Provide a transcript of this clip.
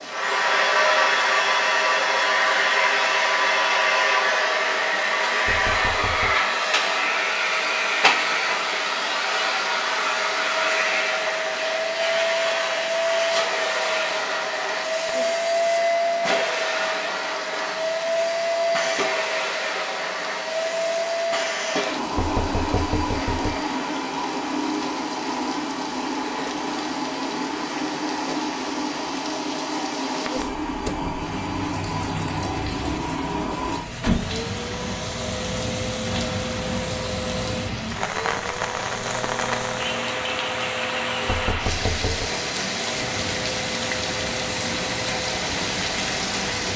(no speech)